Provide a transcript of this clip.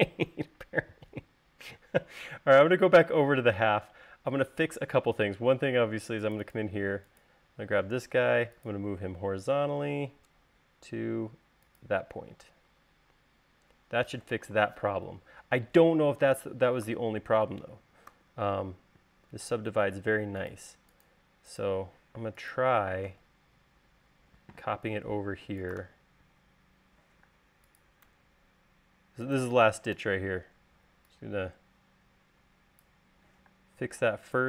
All right, I'm gonna go back over to the half. I'm gonna fix a couple things. One thing obviously is I'm gonna come in here, I'm gonna grab this guy, I'm gonna move him horizontally to that point. That should fix that problem. I don't know if that was the only problem though. This subdivide's very nice. So I'm gonna try copying it over here. So this is the last ditch right here. Just gonna fix that first.